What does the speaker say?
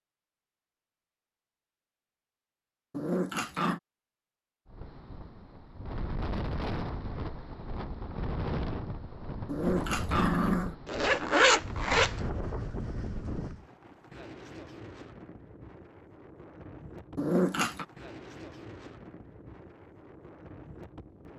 (no speech)